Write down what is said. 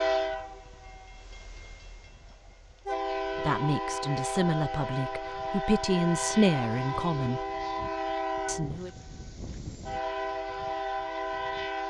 That mixed and a similar public who pity and sneer in common.